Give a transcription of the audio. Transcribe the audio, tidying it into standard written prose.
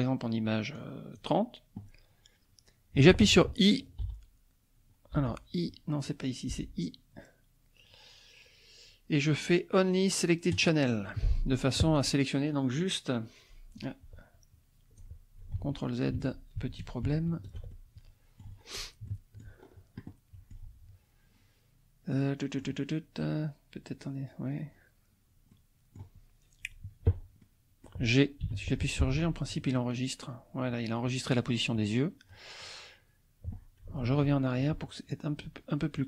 exemple en image 30, et j'appuie sur I. Alors I, non c'est pas ici, c'est I. Et je fais Only Selected Channel, de façon à sélectionner donc juste CTRL Z, petit problème. Peut-être on est, ouais. G, si j'appuie sur G, en principe il enregistre. Voilà, il a enregistré la position des yeux. Alors je reviens en arrière pour être un peu plus